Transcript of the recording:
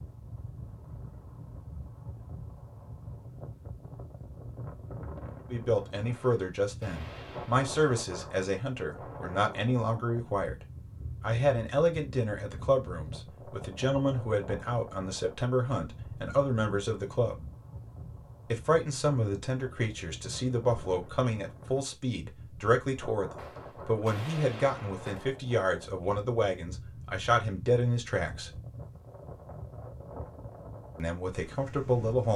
We built any further just then. My services as a hunter were not any longer required. I had an elegant dinner at the club rooms with the gentleman who had been out on the September hunt and other members of the club. It frightened some of the tender creatures to see the buffalo coming at full speed directly toward them, but when he had gotten within 50 yards of one of the wagons, I shot him dead in his tracks, and with a comfortable little home